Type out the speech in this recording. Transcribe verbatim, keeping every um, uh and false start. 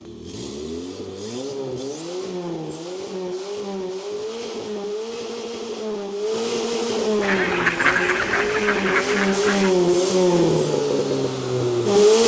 (no speech)